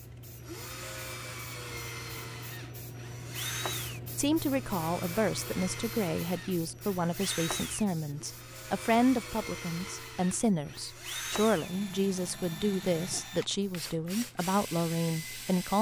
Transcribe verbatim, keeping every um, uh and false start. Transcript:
Seemed to recall a verse that Mister Gray had used for one of his recent sermons, a friend of publicans and sinners. Surely Jesus would do this that she was doing about Lorraine and call